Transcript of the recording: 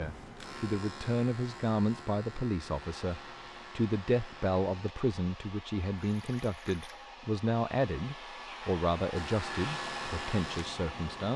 to the return of his garments by the police officer, to the death bell of the prison to which he had been conducted, was now added, or rather adjusted, pretentious circumstance,